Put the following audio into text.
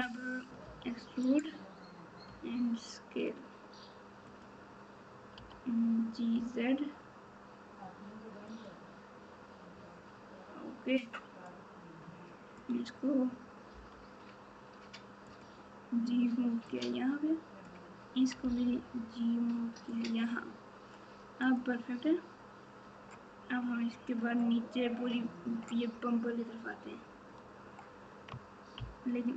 extrude and scale GZ. Okay, इसको G move किया यहाँ पे, इसको भी G मूव किया यहाँ। अब परफेक्ट है। अब हम इसके बाद नीचे पूरी ये बम्पर की तरफ आते हैं, लेकिन